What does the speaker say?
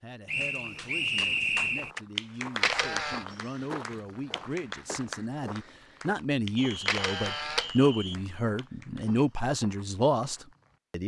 had a head-on collision that connected a Union Station and run over a weak bridge at Cincinnati not many years ago, but nobody hurt and no passengers lost.